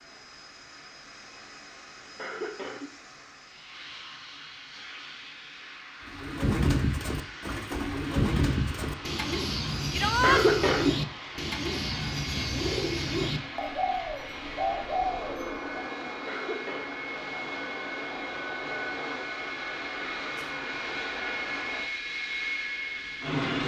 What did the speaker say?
(no speech)